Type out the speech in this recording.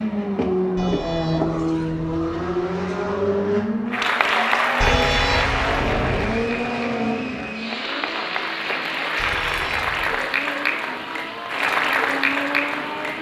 (no speech)